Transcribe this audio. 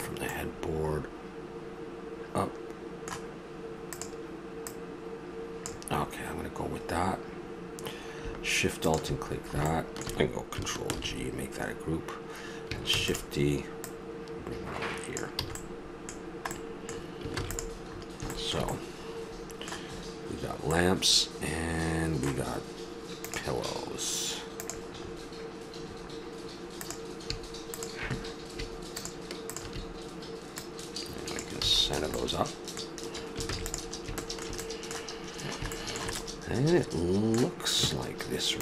from the headboard up. Okay, I'm gonna go with that. Shift Alt and click that. And go Control G, make that a group. And Shift D, bring it over here. So we got lamps and we got pillows. And we can center those up. And it looks like this